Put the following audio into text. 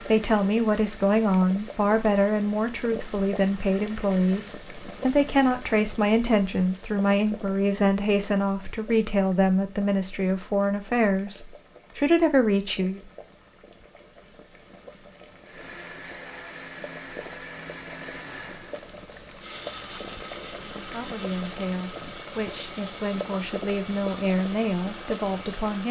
They tell me what is going on, far better and more truthfully than paid employees, and they cannot trace my intentions through my inquiries and hasten off to retail them at the Ministry of Foreign Affairs. Should it ever reach you, property entail, which, if Glencore should leave no heir male, devolved upon him.